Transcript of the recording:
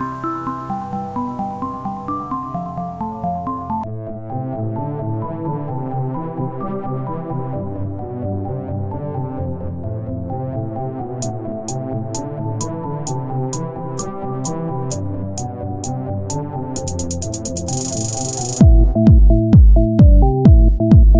(no speech)